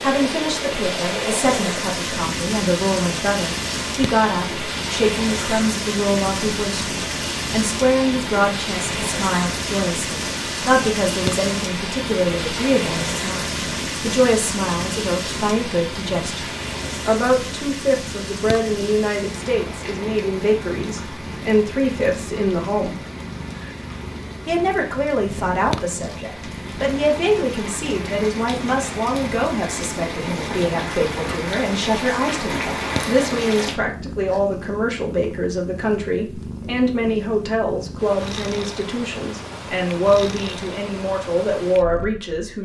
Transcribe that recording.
Having finished the paper, a second cup of coffee, and a roll of butter, he got up, shaking the crumbs of the roll off his waistcoat, and squaring his broad chest, he smiled joyously, not because there was anything particularly agreeable in his mind. The joyous smile was evoked by a good digestion. About 2/5 of the bread in the United States is made in bakeries, and 3/5 in the home. He had never clearly thought out the subject, but he had vaguely conceived that his wife must long ago have suspected him of being unfaithful to her and shut her eyes to the fact. This means practically all the commercial bakers of the country, and many hotels, clubs, and institutions, and woe be to any mortal that wore breeches who